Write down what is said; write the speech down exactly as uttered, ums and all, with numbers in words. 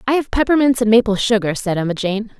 I have peppermints and maple sugar, said Emma Jane.